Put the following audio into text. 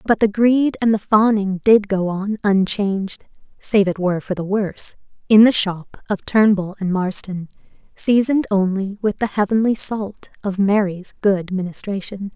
But the greed and the fawning did go on unchanged, save it were for the worse, in the shop of Turnbull and Marston, seasoned only with the heavenly salt of Mary's good ministration.